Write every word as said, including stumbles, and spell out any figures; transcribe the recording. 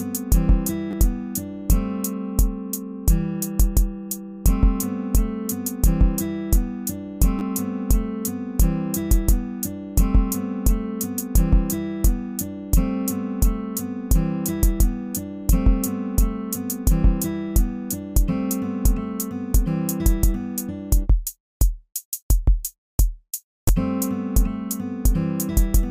(no speech)